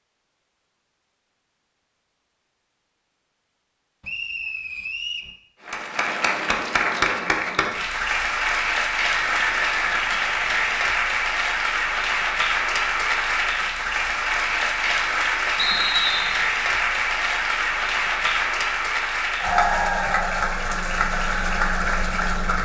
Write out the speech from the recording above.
(no speech)